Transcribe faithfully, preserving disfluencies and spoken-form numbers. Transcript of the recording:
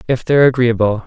if they're agreeable.